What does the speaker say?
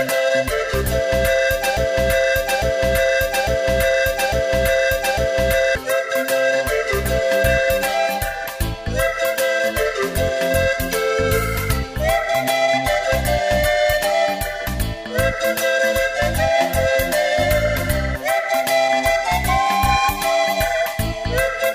(no speech)